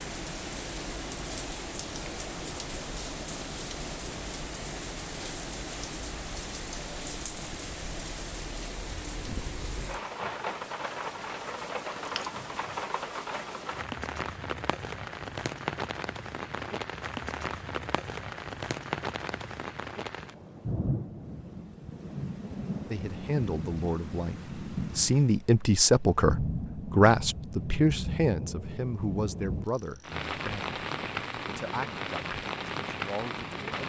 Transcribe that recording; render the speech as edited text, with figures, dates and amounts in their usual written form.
They had handled the Lord of Life, seen the empty sepulchre, grasped the pierced hands of him who was their brother and friend. To act like this was wrong to do